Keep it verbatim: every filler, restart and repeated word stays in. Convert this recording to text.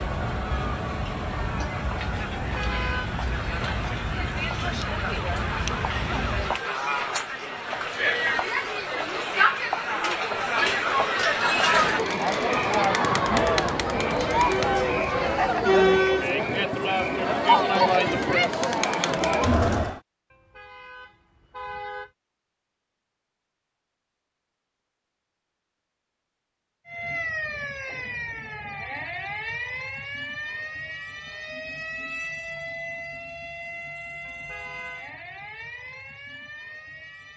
(no speech)